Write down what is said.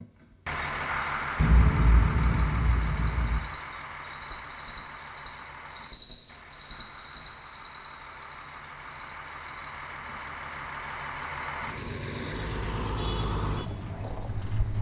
(no speech)